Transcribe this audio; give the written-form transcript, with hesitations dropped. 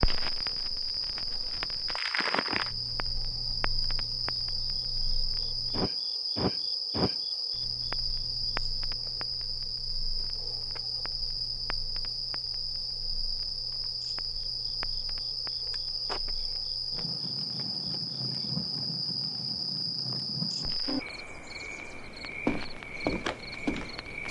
(no speech)